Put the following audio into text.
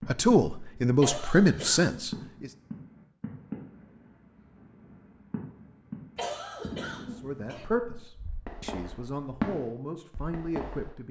A tool, in the most primitive sense, is for that purpose. Was on the whole most finely equipped to be